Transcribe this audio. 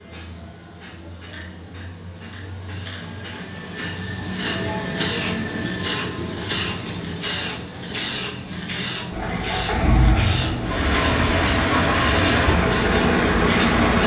(no speech)